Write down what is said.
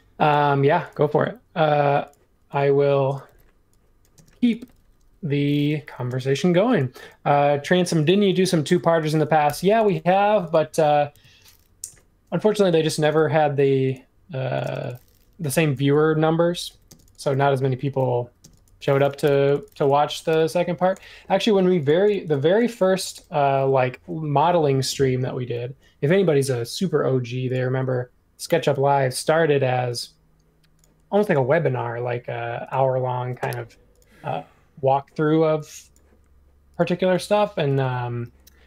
Yeah, go for it. I will keep the conversation going. Transom, didn't you do some two-parters in the past? Yeah, we have, but unfortunately they just never had the same viewer numbers, so not as many people showed up to watch the second part. Actually, when the very first like modeling stream that we did, if anybody's a super OG, they remember SketchUp Live started as almost like a webinar, like a hour-long kind of walkthrough of particular stuff. And